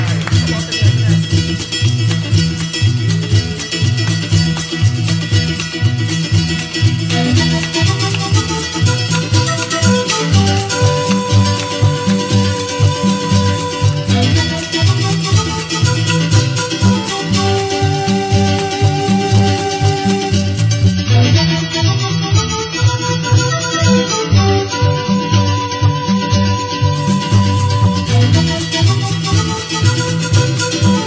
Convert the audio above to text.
(no speech)